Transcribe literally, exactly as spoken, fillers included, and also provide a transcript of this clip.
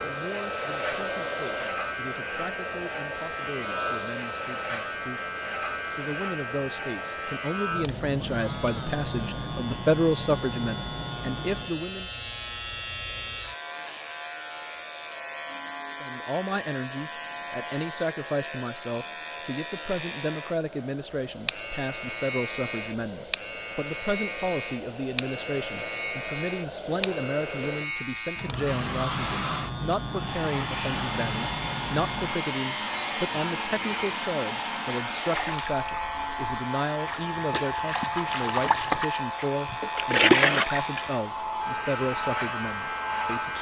more than twenty foot, it is a practical impossibility to amend the state constitution. So the women of those states can only be enfranchised by the passage of the federal suffrage amendment. And if the women... spend all my energy, at any sacrifice to myself, to get the present Democratic administration past the federal suffrage amendment. But the present policy of the administration in permitting the splendid American women to be sent to jail in Washington, not for carrying offensive banners, not for picketing, but on the technical charge of obstructing traffic, is a denial even of their constitutional right to petition for and demand the passage of the federal suffrage amendment.